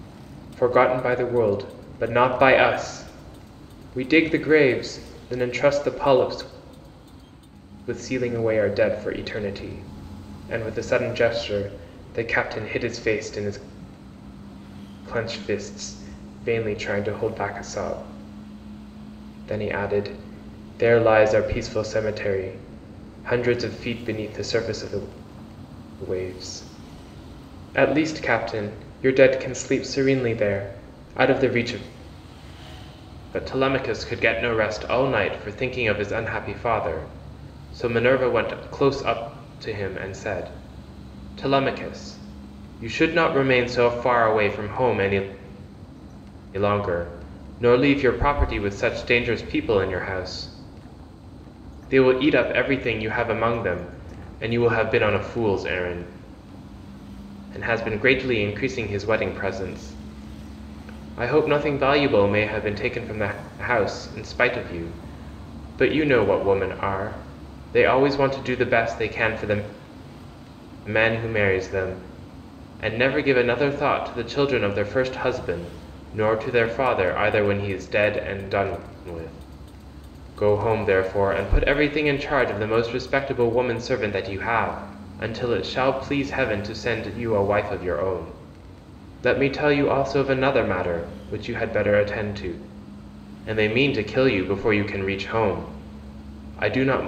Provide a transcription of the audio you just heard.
forgotten by the world, but not by us. We dig the graves, then entrust the polyps with sealing away our dead for eternity. And with a sudden gesture, the captain hid his face in his clenched fists, vainly trying to hold back a sob. Then he added, "There lies our peaceful cemetery, hundreds of feet beneath the surface of the waves. At least, Captain, your dead can sleep serenely there, out of the reach of..." But Telemachus could get no rest all night for thinking of his unhappy father, so Minerva went close up to him and said, "Telemachus, you should not remain so far away from home any longer, nor leave your property with such dangerous people in your house. They will eat up everything you have among them, and you will have been on a fool's errand," and has been greatly increasing his wedding presents. "I hope nothing valuable may have been taken from the house in spite of you, but you know what women are. They always want to do the best they can for the man who marries them, and never give another thought to the children of their first husband, nor to their father either when he is dead and done with. Go home, therefore, and put everything in charge of the most respectable woman servant that you have, until it shall please heaven to send you a wife of your own. Let me tell you also of another matter, which you had better attend to, and they mean to kill you before you can reach home. I do not